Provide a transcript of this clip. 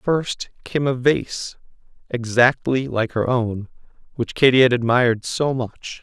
First came a vase, exactly like her own, which Katy had admired so much.